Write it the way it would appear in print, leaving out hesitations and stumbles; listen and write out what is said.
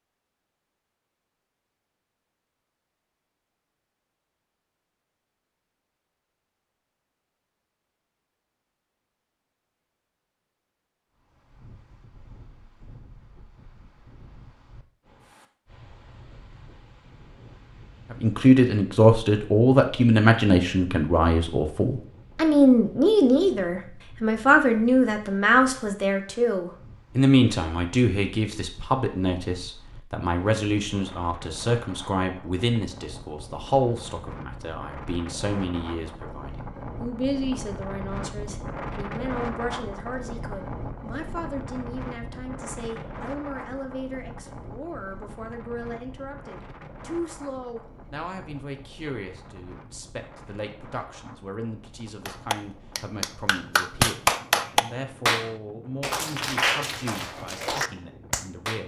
Included and exhausted all that human imagination can rise or fall. I mean, me neither. And my father knew that the mouse was there too. In the meantime, I do here give this public notice that my resolutions are to circumscribe within this discourse the whole stock of matter I have been so many years providing. "You busy," said the rhinoceros, and he went on brushing as hard as he could. My father didn't even have time to say Elmer Elevator Explorer before the gorilla interrupted. "Too slow." Now I have been very curious to inspect the late productions wherein the pitties of this kind have most prominently appeared, and therefore more easily subdued by attacking them in the rear.